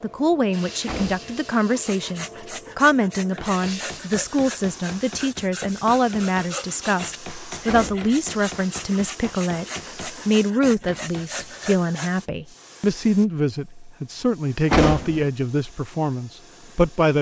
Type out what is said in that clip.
The cool way in which she conducted the conversation, commenting upon the school system, the teachers, and all other matters discussed, without the least reference to Miss Picolet, made Ruth, at least, feel unhappy. The antecedent visit had certainly taken off the edge of this performance, but by the